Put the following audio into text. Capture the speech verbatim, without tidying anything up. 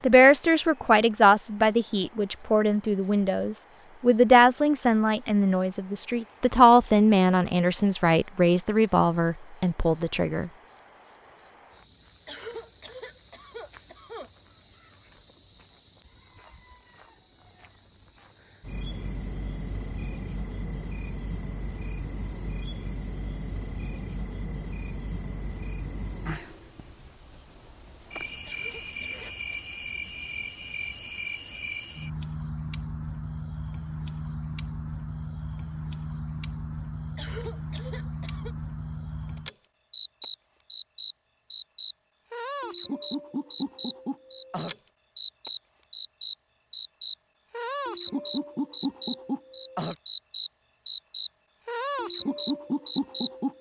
The barristers were quite exhausted by the heat which poured in through the windows, with the dazzling sunlight and the noise of the street. The tall, thin man on Anderson's right raised the revolver and pulled the trigger. Uh.